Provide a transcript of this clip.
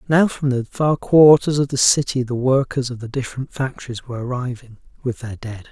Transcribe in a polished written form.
Now from the far quarters of the city the workers of the different factories were arriving with their dead.